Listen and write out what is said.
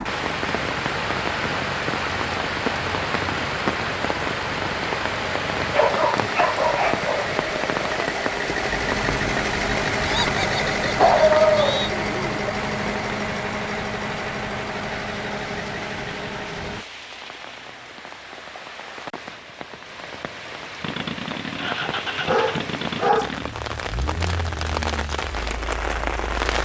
(no speech)